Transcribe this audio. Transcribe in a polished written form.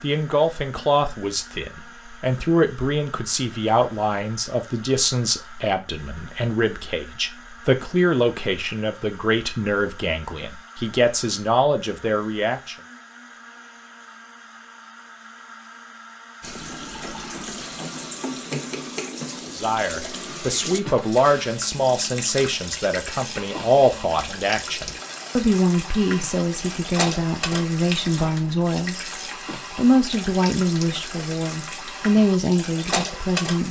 The engulfing cloth was thin, and through it Brian could see the outlines of the Dissan's abdomen and rib cage, the clear location of the great nerve ganglion. He gets his knowledge of their reaction. Desire, the sweep of large and small sensations that accompany all thought and action. Toby wanted peace so as he could go about the reservation buying his oil. But most of the white men wished for war, and they was angry because the president